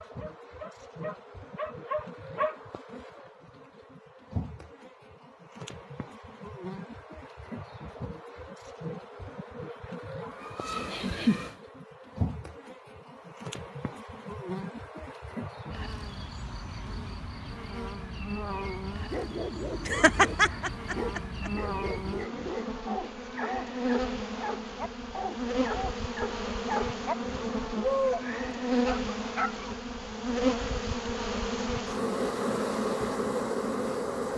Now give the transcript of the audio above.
(no speech)